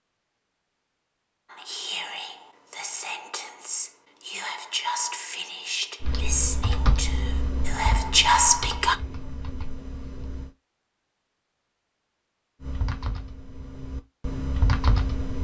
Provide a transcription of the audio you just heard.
I'm hearing the sentence you have just finished listening to. You have just begun.